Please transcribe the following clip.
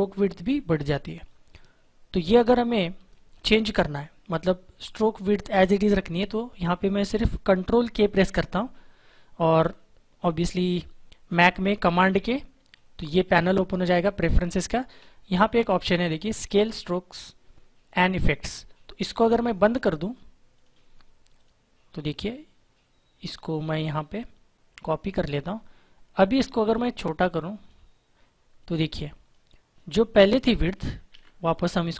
Stroke width भी बढ़ जाती है। तो ये अगर हमें चेंज करना है, मतलब stroke width as it is रखनी है, तो यहाँ पे मैं सिर्फ कंट्रोल के प्रेस करता हूँ और ऑब्वियसली मैक में कमांड के, तो ये पैनल ओपन हो जाएगा प्रेफरेंसेस का। यहाँ पे एक ऑप्शन है देखिए स्केल स्ट्रोक्स एंड इफेक्ट्स, तो इसको अगर मैं बंद कर दूं तो देखिए इसको मैं यहाँ पे कॉपी कर लेता हूँ। अभी इसको अगर मैं छोटा करूँ तो देखिए जो पहले थी विड्थ वापस हम इसको